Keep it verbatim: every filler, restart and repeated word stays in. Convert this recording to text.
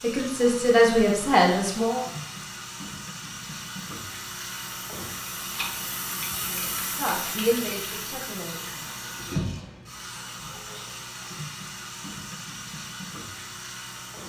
It consisted, as we have said, of a small cup. The inmates were separated.